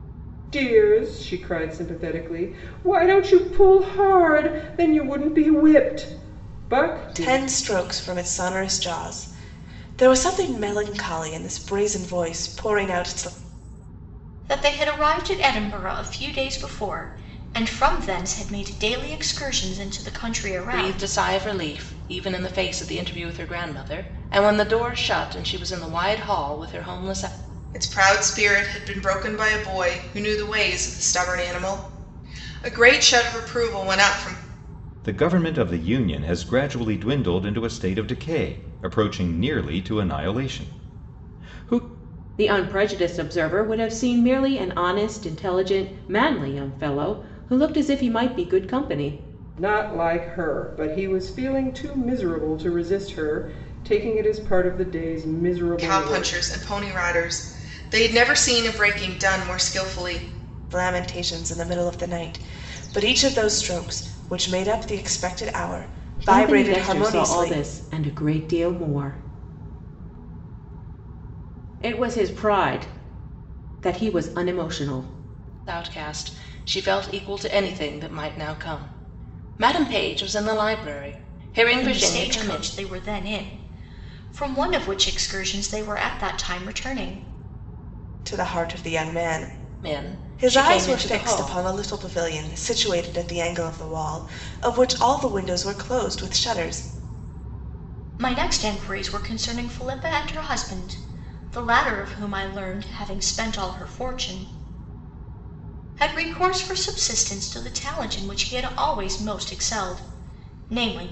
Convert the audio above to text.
"Dears," she cried sympathetically, "why don't you pull hard? Then you wouldn't be whipped." Buck... 10 strokes from its sonorous jaws. There was something melancholy in this brazen voice pouring out its... That they had arrived at Edinburgh a few days before, and from thence had made daily excursions into the country around. Breathed a sigh of relief, even in the face of the interview with her grandmother, and when the door shut and she was in the wide hall with her homeless... Its proud spirit had been broken by a boy who knew the ways of the stubborn animal. A great shout of approval went up from... The government of the Union has gradually dwindled into a state of decay, approaching nearly to annihilation. The unprejudiced observer would have seen merely an honest, intelligent, manly young fellow who looked as if he might be good company. Not like her, but he was feeling too miserable to resist her, taking it as part of the day's miserable cowpunchers and pony riders. They had never seen a breaking done more skillfully. Lamentations in the middle of the night, but each of those strokes, which made up the expected hour, vibrated harmoniously. Saw all this and a great deal more. It was his pride that he was unemotional. Outcast, she felt equal to anything that might now come. Madame Page was in the library, hearing Virginia come in. They were then in, from one of which excursions they were at that time returning. To the heart of the young man. His eyes were fixed upon a little pavilion situated at the angle of the wall, of which all the windows were closed with shutters. My next enquiries were concerning Philippa and her husband, the latter of whom I learned, having spent all her fortune, had recourse for subsistence to the talent in which he had always most excelled, namely,